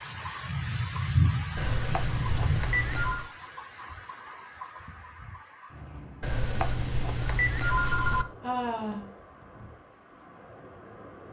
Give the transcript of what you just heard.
(no speech)